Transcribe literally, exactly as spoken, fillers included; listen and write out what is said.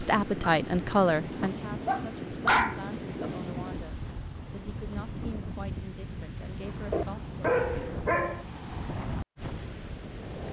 appetite and color, and cast such appealing glances upon Wanda that he could not seem quite indifferent, and gave her a soft look.